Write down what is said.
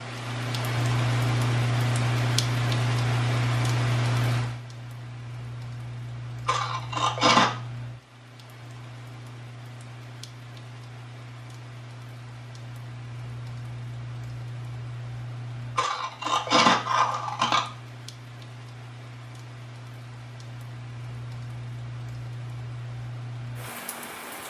(no speech)